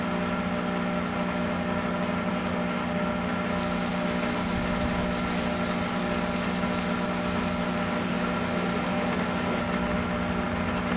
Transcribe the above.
(no speech)